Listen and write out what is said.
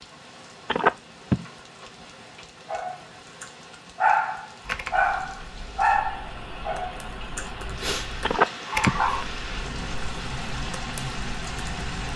(no speech)